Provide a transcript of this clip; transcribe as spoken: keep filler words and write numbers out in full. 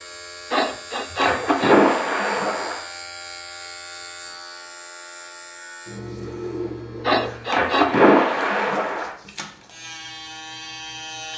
(no speech)